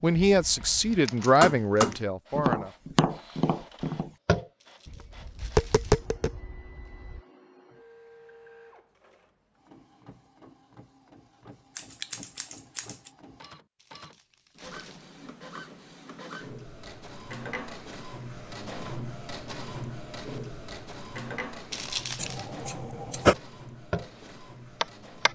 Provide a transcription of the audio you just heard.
When he had succeeded in driving Redtail far enough,